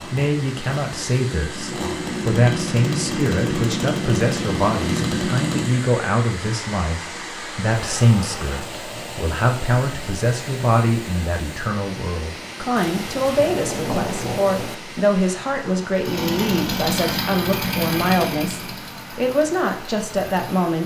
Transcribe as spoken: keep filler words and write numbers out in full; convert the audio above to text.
Nay, ye cannot say this, for that same Spirit which doth possess your bodies at the time that ye go out of this life, that same Spirit will have power to possess your body in that eternal world. Inclined to obey this request, for though his heart was greatly relieved by such unlooked-for mildness, it was not just at that moment